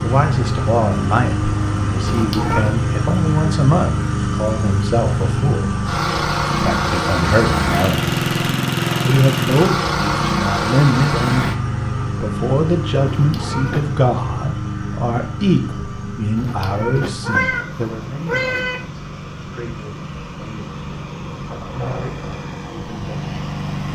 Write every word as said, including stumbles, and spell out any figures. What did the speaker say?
The wisest of all, in my opinion, is he who can, if only once a month, call himself a fool. Practically unheard of nowadays. We have both reached our limit, and before the judgment seat of God are equal in our sin. There were many great